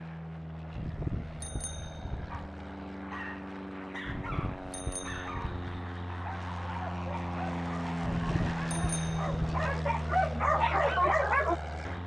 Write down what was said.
(no speech)